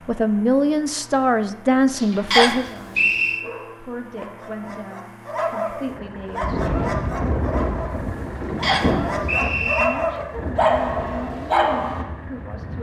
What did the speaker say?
with 1,000,000 stars dancing before his eyes. Poor Dick went down, completely dazed. Who was to